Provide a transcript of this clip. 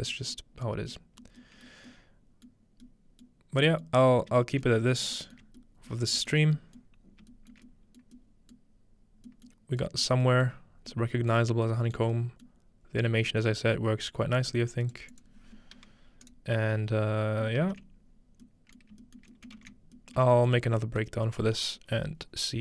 That's just how it is. But yeah, I'll keep it at this for this stream. We got somewhere. It's recognizable as a honeycomb. The animation, as I said, works quite nicely, I think. And yeah, I'll make another breakdown for this and see